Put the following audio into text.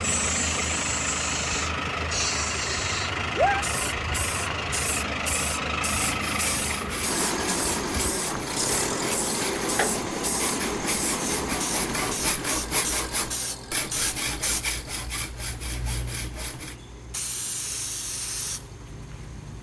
(no speech)